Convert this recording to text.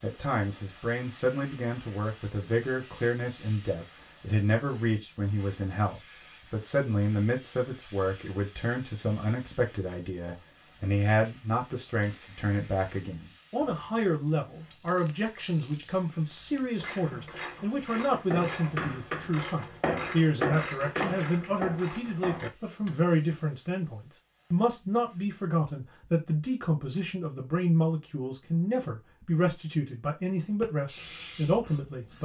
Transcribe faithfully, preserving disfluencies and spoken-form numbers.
At times his brain suddenly began to work with a vigor, clearness and depth it had never reached when he was in health, but suddenly in the midst of its work it would turn to some unexpected idea, and he had not the strength to turn it back again. On a higher level are objections which come from serious quarters, and which are not without sympathy with true science. Fears in that direction have been uttered repeatedly, but from very different standpoints. It must not be forgotten that the decomposition of the brain molecules can never be restituted by anything but rest, and ultimately by